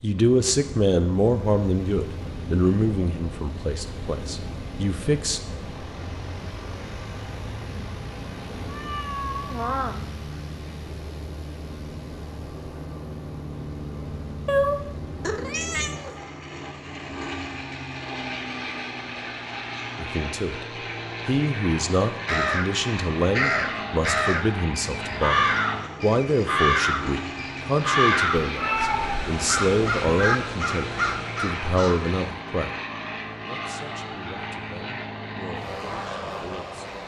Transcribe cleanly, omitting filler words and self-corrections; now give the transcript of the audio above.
You do a sick man more harm than good than removing him from place to place. You fix... Wow. Looking to it. He who is not in a condition to lend must forbid himself to borrow. Why therefore should we, contrary to their laws, enslave our own contentment to the power of another? Right.